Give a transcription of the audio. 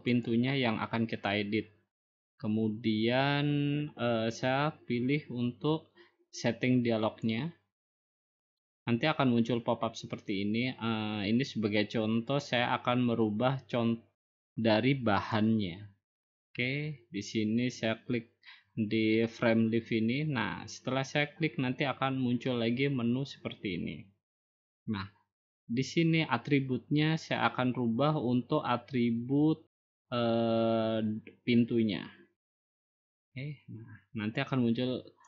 pintunya yang akan kita edit. Kemudian saya pilih untuk setting dialognya. Nanti akan muncul pop-up seperti ini. Ini sebagai contoh, saya akan merubah contoh dari bahannya. Oke, di sini saya klik di frame leaf ini. Nah, setelah saya klik nanti akan muncul lagi menu seperti ini. Nah, di sini atributnya saya akan rubah untuk atribut pintunya. Oke, nah, nanti akan muncul